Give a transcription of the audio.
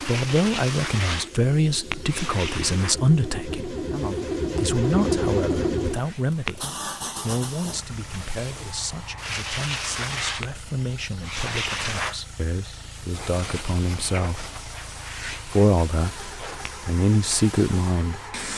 Although I recognize various difficulties in this undertaking, these were not, however, without remedy, nor once to be compared with such as attend Slave's reformation in public affairs. His was dark upon himself. For all that, and in his secret mind,